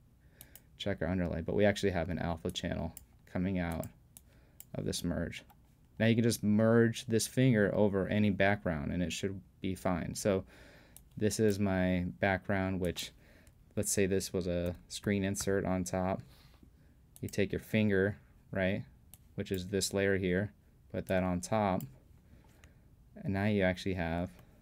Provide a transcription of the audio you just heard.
check our underlay, but we actually have an alpha channel coming out of this merge. Now you can just merge this finger over any background and it should be fine. So this is my background, which, let's say this was a screen insert on top. You take your finger, right, which is this layer here, put that on top, and now you actually have